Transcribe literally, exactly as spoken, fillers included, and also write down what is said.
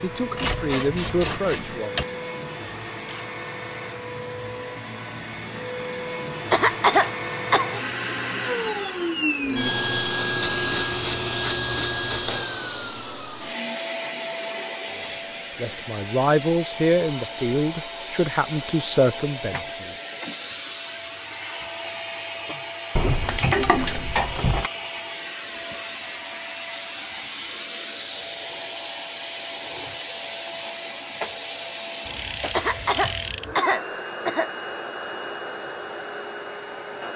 He took the freedom to approach one. Lest my rivals here in the field should happen to circumvent me.